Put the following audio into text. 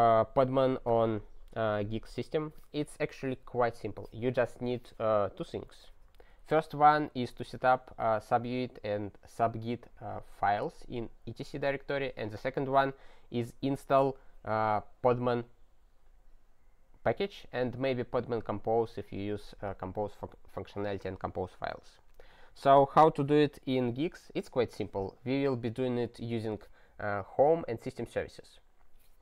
Podman on Geek system. It's actually quite simple. You just need two things. First one is to set up subuit and subgit files in etc directory, and the second one is install Podman package and maybe Podman Compose if you use Compose functionality and Compose files. So how to do it in Geeks? It's quite simple. We will be doing it using home and system services.